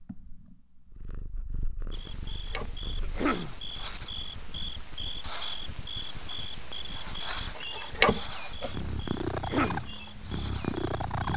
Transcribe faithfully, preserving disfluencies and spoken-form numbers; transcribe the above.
(no speech)